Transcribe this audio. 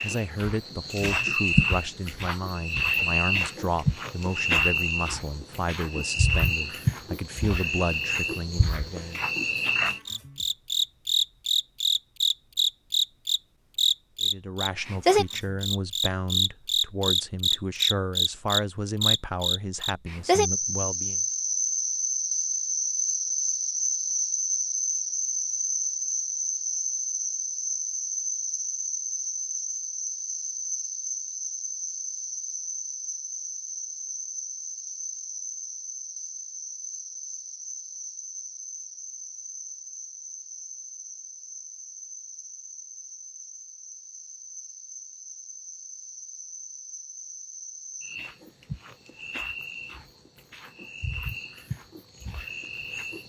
As I heard it, the whole truth rushed into my mind. My arms dropped, the motion of every muscle and fiber was suspended. I could feel the blood trickling in my veins. I hated a rational creature and was bound towards him to assure, as far as was in my power, his happiness and well-being.